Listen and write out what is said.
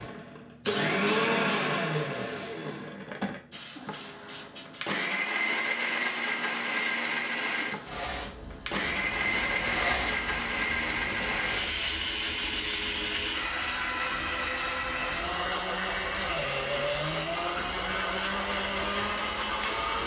(no speech)